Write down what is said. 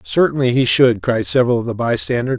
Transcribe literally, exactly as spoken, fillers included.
"Certainly he should," cried several of the bystanders.